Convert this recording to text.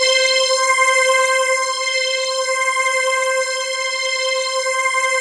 (no speech)